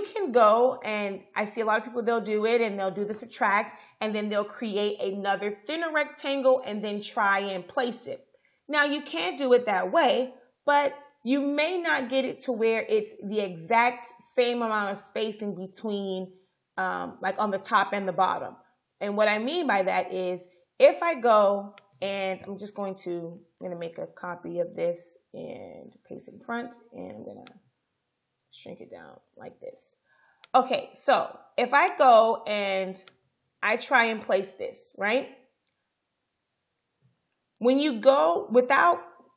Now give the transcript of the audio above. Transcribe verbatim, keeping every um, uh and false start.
can go, and I see a lot of people, they'll do it and they'll do the subtract, and then they'll create another thinner rectangle and then try and place it. Now you can't do it that way, but you may not get it to where it's the exact same amount of space in between, um, like on the top and the bottom. And what I mean by that is, if I go and I'm just going to, I'm going to make a copy of this and paste it in front, and I'm going to shrink it down like this. Okay, so if I go and I try and place this, right? When you go without